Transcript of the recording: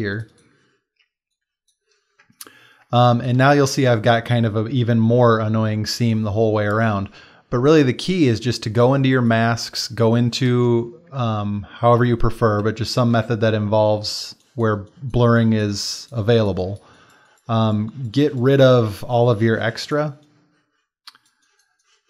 here. And now you'll see I've got kind of an even more annoying seam the whole way around. But really the key is just to go into your masks, go into however you prefer, but just some method that involves where blurring is available. Get rid of all of your extra.